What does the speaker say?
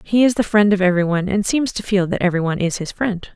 He is the friend of everyone and seems to feel that everyone is his friend.